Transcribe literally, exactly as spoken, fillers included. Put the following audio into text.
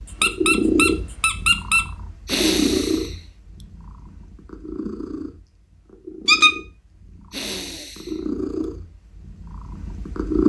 (no speech)